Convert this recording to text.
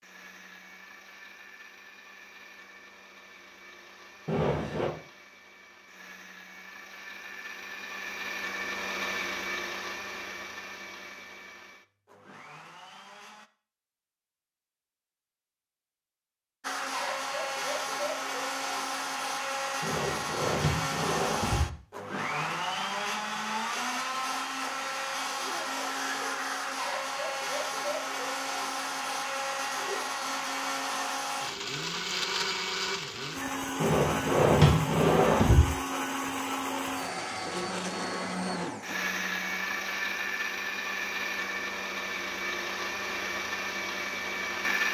(no speech)